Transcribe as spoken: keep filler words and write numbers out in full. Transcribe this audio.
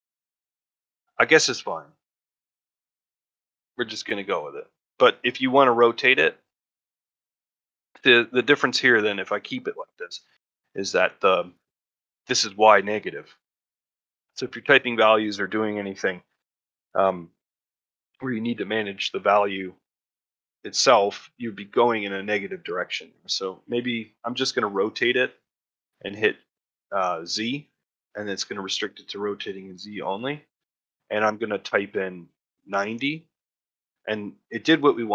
I guess it's fine. We're just going to go with it. But if you want to rotate it, the the difference here then, if I keep it like this, is that the this is y negative. So if you're typing values or doing anything um, where you need to manage the value itself, you'd be going in a negative direction. So maybe I'm just going to rotate it and hit uh, Z, and it's going to restrict it to rotating in Z only. And I'm going to type in ninety, and it did what we wanted.